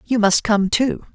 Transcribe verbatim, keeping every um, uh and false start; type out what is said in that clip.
You must come too.